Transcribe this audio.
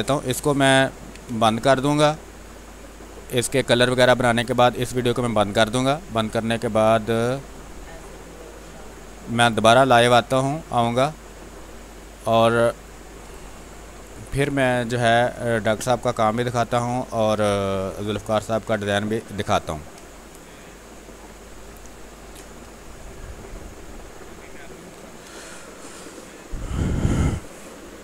तो इसको मैं बंद कर दूंगा। इसके कलर वगैरह बनाने के बाद इस वीडियो को मैं बंद कर दूंगा। बंद करने के बाद मैं दोबारा लाइव आऊँगा और फिर मैं जो है डॉक्टर साहब का काम भी दिखाता हूँ और जुल्फ़कार साहब का डिज़ाइन भी दिखाता हूँ।